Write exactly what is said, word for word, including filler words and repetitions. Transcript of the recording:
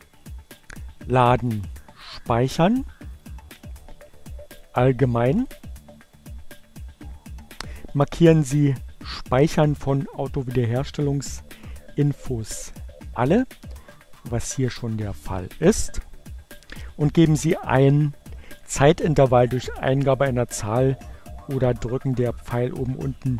Laden speichern. Allgemein. Markieren Sie Speichern von Autowiederherstellungsinfos alle, was hier schon der Fall ist. Und geben Sie ein Zeitintervall durch Eingabe einer Zahl oder Drücken der Pfeil oben unten